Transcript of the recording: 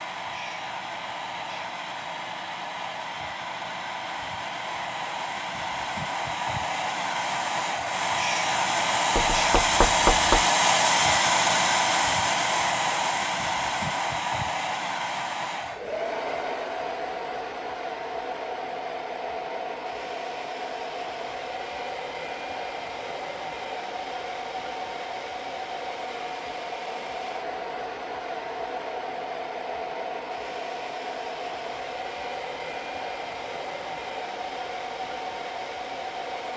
(no speech)